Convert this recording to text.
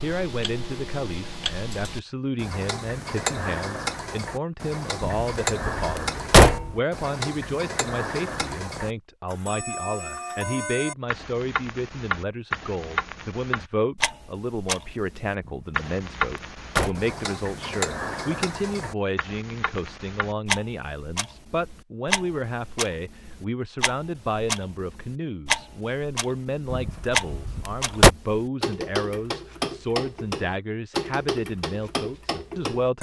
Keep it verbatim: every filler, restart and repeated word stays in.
Here I went into the Caliph, and after saluting him and kissing hands, informed him of all that had befallen. Whereupon he rejoiced in my safety and thanked Almighty Allah, and he bade my story be written in letters of gold. The women's vote, a little more puritanical than the men's vote, will make the result sure. We continued voyaging and coasting along many islands, but when we were halfway, we were surrounded by a number of canoes, wherein were men like devils, armed with bows and arrows, swords and daggers, habited in mail coats, as well